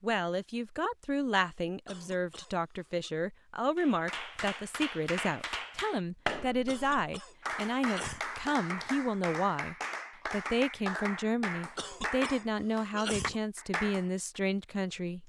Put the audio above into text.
Well, if you've got through laughing, observed Dr. Fisher, I'll remark that the secret is out. Tell him that it is I, and I have come, he will know why. That they came from Germany, but they did not know how they chanced to be in this strange country.